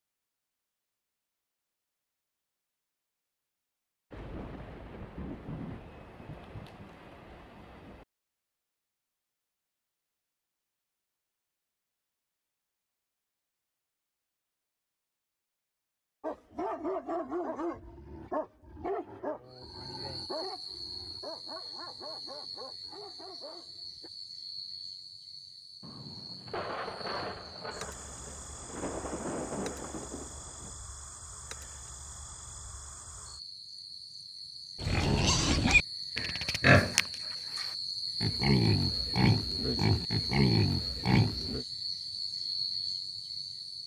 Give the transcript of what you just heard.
(no speech)